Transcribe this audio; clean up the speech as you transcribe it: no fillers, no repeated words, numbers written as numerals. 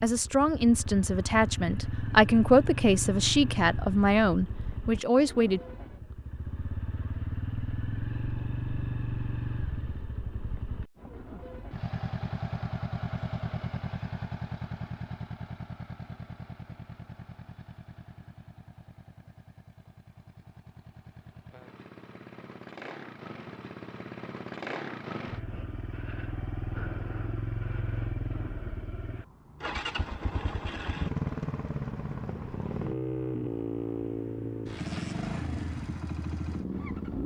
As a strong instance of attachment, I can quote the case of a she-cat of my own, which always waited